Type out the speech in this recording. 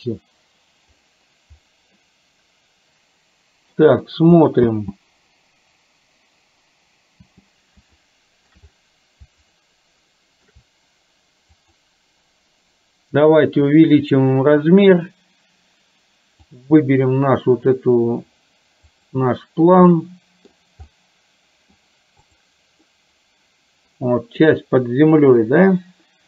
Все. Так, смотрим. Давайте увеличим размер. Выберем наш наш план. Вот часть под землей, да?